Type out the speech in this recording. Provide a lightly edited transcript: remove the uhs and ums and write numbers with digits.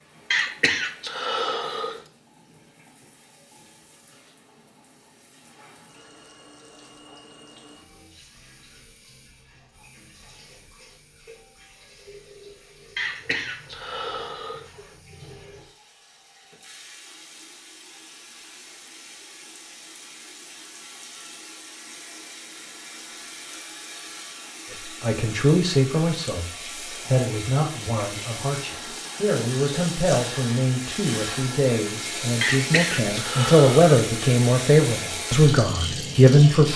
I can truly say for myself that it was not one of hardship. Here we were compelled to remain 2 or 3 days in a dismal camp until the weather became more favorable. These were gone, given for